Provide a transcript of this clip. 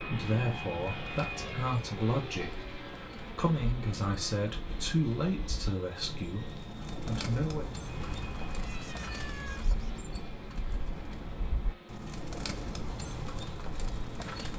and therefore that art of logic, coming, as I said, too late to the rescue, and nowhere